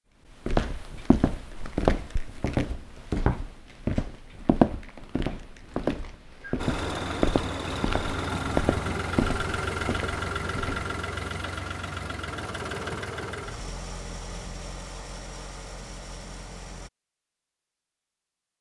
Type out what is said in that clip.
(no speech)